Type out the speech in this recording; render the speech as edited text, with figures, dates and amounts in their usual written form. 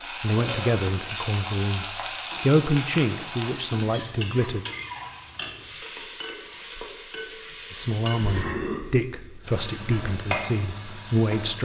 and they went together into the corner of the room. They opened chinks through which some light still glittered. A small arm on it. Dick thrust it deep into the sea and waved straight